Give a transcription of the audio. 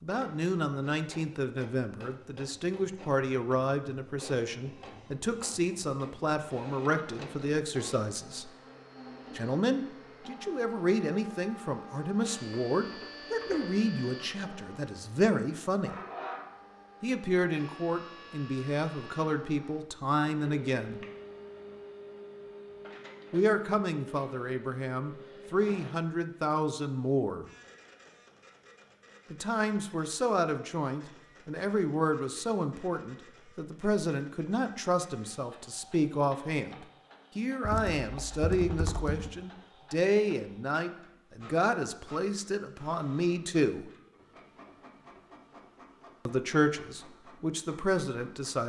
About noon on the 19th of November, the distinguished party arrived in a procession and took seats on the platform erected for the exercises. Gentlemen, did you ever read anything from Artemus Ward? Let me read you a chapter that is very funny. He appeared in court in behalf of colored people time and again. We are coming, Father Abraham, 300,000 more. The times were so out of joint, and every word was so important, that the president could not trust himself to speak offhand. Here I am studying this question, day and night, and God has placed it upon me too. Of the churches, which the president decided